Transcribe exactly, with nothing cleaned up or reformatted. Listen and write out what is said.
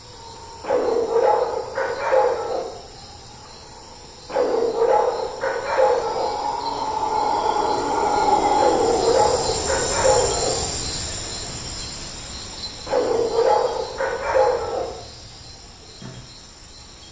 (no speech)